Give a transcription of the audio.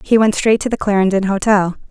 He went straight to the Clarendon Hotel.